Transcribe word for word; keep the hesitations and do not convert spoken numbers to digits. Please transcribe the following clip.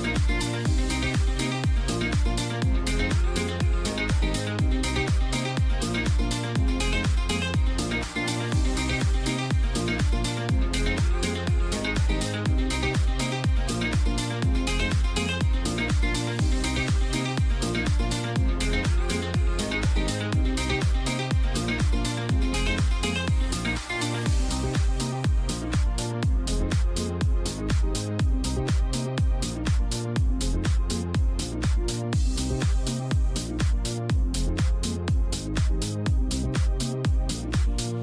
(no speech)